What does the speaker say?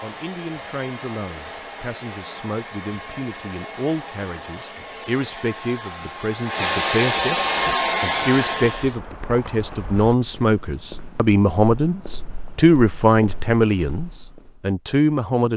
On Indian trains alone, passengers smoke with impunity in all carriages, irrespective of the presence of the fair sex, and irrespective of the protest of non-smokers. Mohammedans, 2 refined Tamilians, and 2 Mohammedan